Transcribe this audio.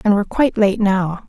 and we're quite late now.